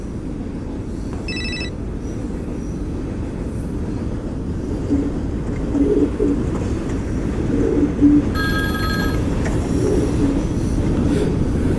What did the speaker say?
(no speech)